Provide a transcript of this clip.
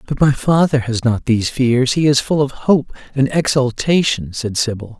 "But my father has not these fears. He is full of hope and exultation," said Sybil.